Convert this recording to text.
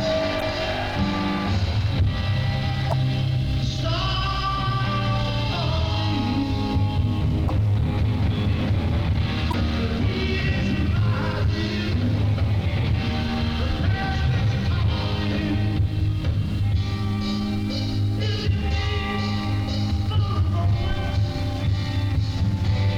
(no speech)